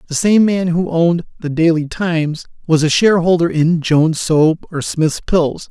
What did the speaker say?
The same man who owned the Daily Times was a shareholder in Jones Soap or Smith's Pills,